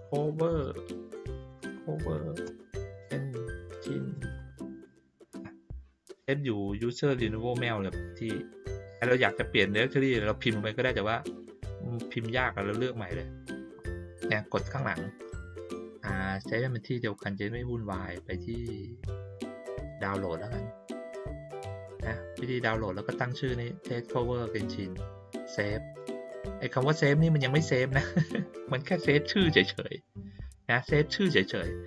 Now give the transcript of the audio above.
cover engine su user renewal mail เลยที่เราอยากจะเปลี่ยน directory เราพิมพ์ไปก็ได้แต่ว่าพิมพ์ยากเราเลือกใหม่เลยเนี่ยกดข้างหลังใช้ได้เป็นที่เดียวกันจะไม่วุ่นวายไปที่ดาวน์โหลดแล้วกันนะวิธีดาวน์โหลดแล้วก็ตั้งชื่อนี้ test cover engine save ไอ้คำว่า save นี่มันยังไม่เซฟนะ มันแค่เซฟชื่อเฉยๆนะเซฟชื่อเฉยๆ